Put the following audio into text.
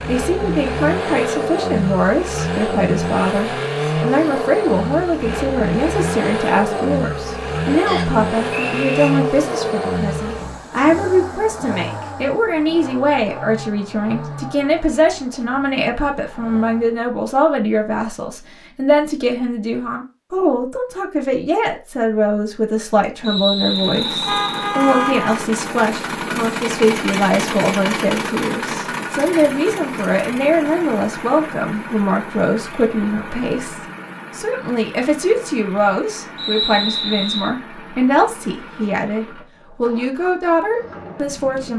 You seem to be quite sufficient, Horace, replied his father, and I am afraid will hardly consider it necessary to ask yours. No, Papa, we are done with business for the present. I have a request to make. It were an easy way, Archie rejoined, to get in possession to nominate a puppet from among the nobles already your vassals, and then to get him to do harm. Oh, don't talk of it yet, said Rose, with a slight tremble in her voice. Looking at Elsie's flesh, Elsie's face with eyes full of unshed tears. Some good reason for it, and they are nonetheless welcome, remarked Rose, quickening her pace. Certainly, if it suits you, Rose, replied Mr. Dinsmore. And Elsie, he added. Will you go, daughter? Miss Fortune